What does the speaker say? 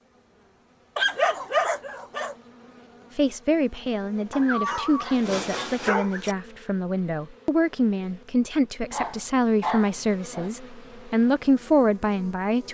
Face very pale in the dim light of 2 candles that flickered in the draught from the window. A working man, content to accept a salary for my services, and looking forward by and by to